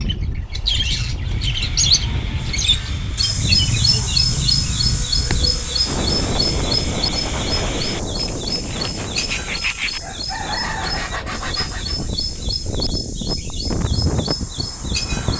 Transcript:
(no speech)